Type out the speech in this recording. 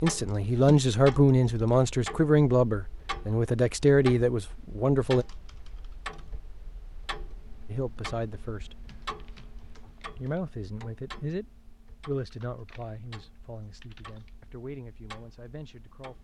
Instantly, he lunged his harpoon into the monster's quivering blubber, and with a dexterity that was wonderful, the hilt beside the first. Your mouth isn't with it, is it? Willis did not reply. He was falling asleep again. After waiting a few moments, I ventured to crawl